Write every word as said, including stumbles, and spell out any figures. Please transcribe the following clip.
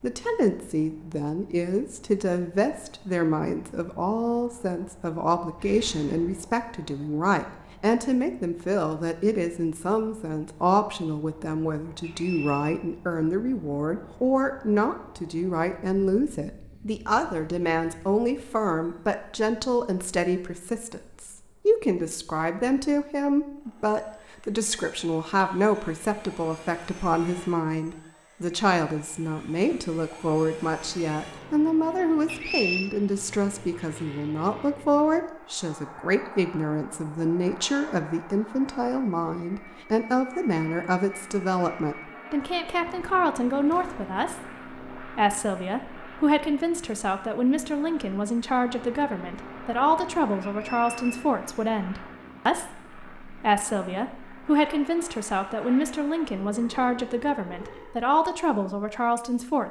The tendency, then, is to divest their minds of all sense of obligation in respect to doing right, and to make them feel that it is in some sense optional with them whether to do right and earn the reward, or not to do right and lose it. The other demands only firm but gentle and steady persistence. You can describe them to him, but the description will have no perceptible effect upon his mind. The child is not made to look forward much yet, and the mother who is pained and distressed because he will not look forward shows a great ignorance of the nature of the infantile mind and of the manner of its development. "Then can't Captain Carleton go north with us?" asked Sylvia, who had convinced herself that when Mister Lincoln was in charge of the government, that all the troubles over Charleston's forts would end. "Us?" asked Sylvia, who had convinced herself that when Mister Lincoln was in charge of the government, that all the troubles over Charleston's forts